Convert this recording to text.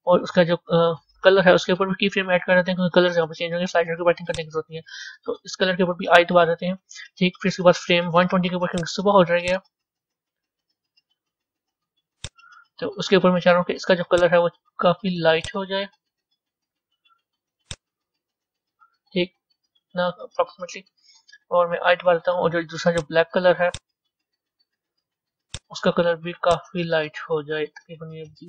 और उसका जो कलर है उसके ऊपर भी की फ्रेम ऐड कर देते हैं, क्योंकि कलर यहाँ पर चेंज होंगे, स्लाइडर के ऊपर करने की जरूरत नहीं है। तो इस कलर के ऊपर भी आई दबा देते हैं, ठीक। फिर इसके बाद फ्रेम 120 के ऊपर क्योंकि सुबह हो जाएगा, तो उसके ऊपर मैं चाह रहा हूँ कि इसका जो कलर है वो काफी लाइट हो जाए, ठीक ना, अप्रोक्सीमेटली। और मैं आई दबा देता हूँ, और जो दूसरा जो ब्लैक कलर है उसका कलर भी काफी लाइट हो जाए, तकरीबन ये